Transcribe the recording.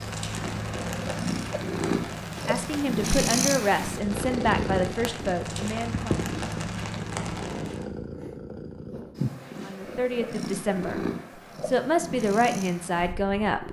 Asking him to put under arrest and send back by the first boat, the man on the 30th of December. So it must be the right-hand side going up.